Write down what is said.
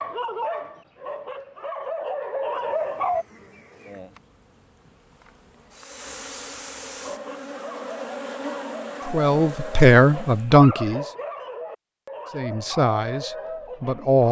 12 pair of donkeys, same size, but all